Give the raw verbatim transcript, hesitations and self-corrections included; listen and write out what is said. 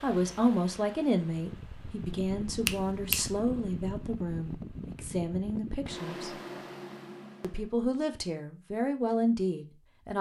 I was almost like an inmate. He began to wander slowly about the room, examining the pictures. The people who lived here, very well indeed.